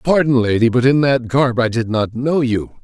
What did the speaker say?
"Pardon, lady, but in that garb I did not know you."